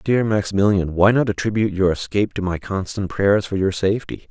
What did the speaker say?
Dear Maximilian, why not attribute your escape to my constant prayers for your safety?